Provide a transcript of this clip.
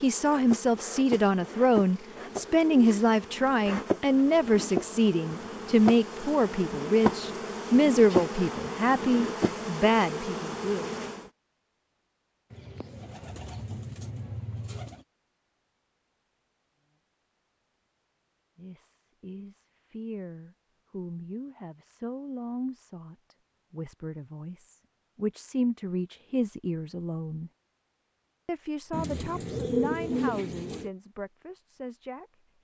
He saw himself seated on a throne, spending his life trying, and never succeeding, to make poor people rich, miserable people happy, bad people good. This is Fear, whom you have so long sought, whispered a voice, which seemed to reach his ears alone. "If you saw the tops of 9 houses since breakfast," says Jack,